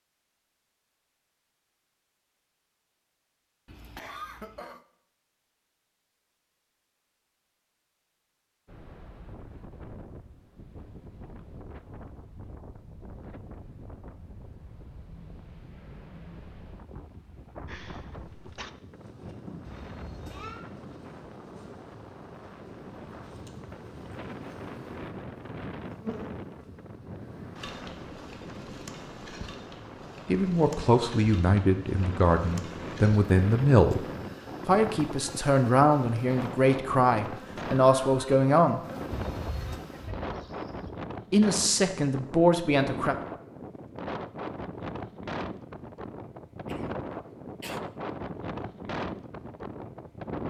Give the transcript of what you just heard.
Even more closely united in the garden than within the mill. Firekeepers turned round on hearing the great cry and asked what was going on. In a second, the boards began to crack.